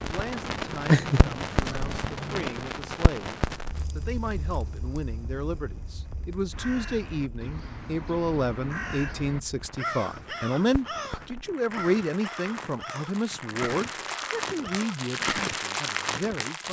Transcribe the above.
Last time he comes to announce the freeing of the slaves, that they might help in winning their liberties. It was Tuesday evening, April 11, 1865. Gentlemen, did you ever read anything from Artemus Ward? Let me read you a picture of a very